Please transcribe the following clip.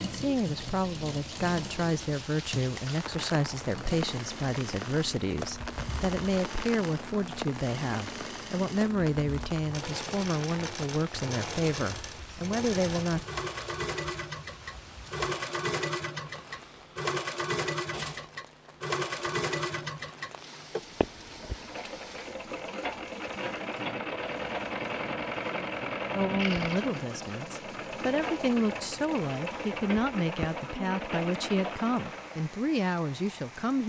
Seeing it is probable that God tries their virtue and exercises their patience by these adversities, that it may appear what fortitude they have, and what memory they retain of his former wonderful works in their favor, and whether they will not go only a little distance, but everything looked so alike he could not make out the path by which he had come. In 3 hours you shall come